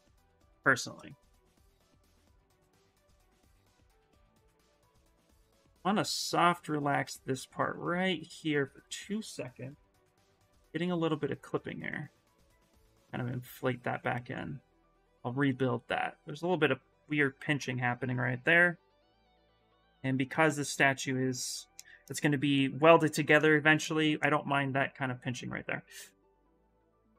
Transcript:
personally. I want to soft relax this part right here for 2 seconds. Getting a little bit of clipping here. Kind of inflate that back in. I'll rebuild that. There's a little bit of weird pinching happening right there. And because the statue is... it's going to be welded together eventually, I don't mind that kind of pinching right there.